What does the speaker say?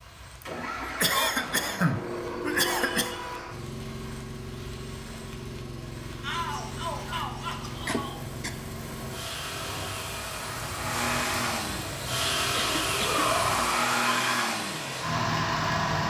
(no speech)